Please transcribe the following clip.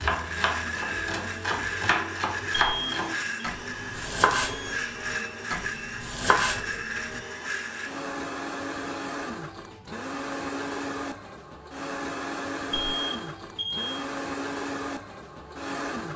(no speech)